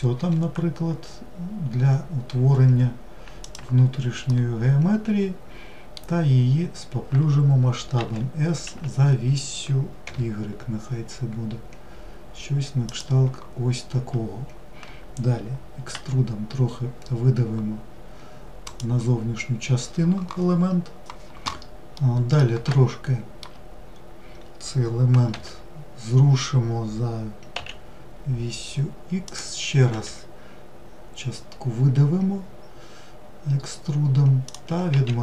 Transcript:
Що там, наприклад, для утворення внутрішньої геометрії та її споплюжимо масштабом S за віссю Y. Нехай це буде щось на кшталт ось такого. Далі екструдом трохи видавимо на зовнішню частину елемент. Далі трошки цей елемент зрушимо за віссю X. Ще раз частку видавимо екструдом та відмовимо.